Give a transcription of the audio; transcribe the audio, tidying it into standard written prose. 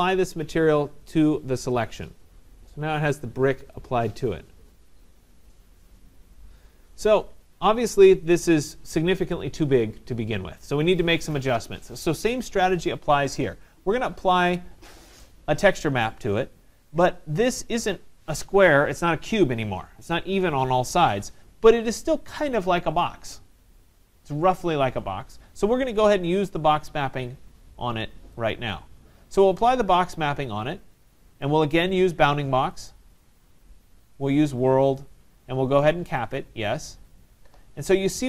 apply this material to the selection. So now it has the brick applied to it. So obviously this is significantly too big to begin with, so we need to make some adjustments. So same strategy applies here. We're going to apply a texture map to it, but this isn't a square, it's not a cube anymore. It's not even on all sides, but it is still kind of like a box. It's roughly like a box. So we're going to go ahead and use the box mapping on it right now. So we'll apply the box mapping on it, and we'll again use bounding box. We'll use world, and we'll go ahead and cap it, yes. And so you see